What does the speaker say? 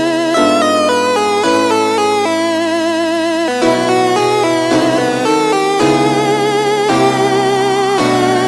(no speech)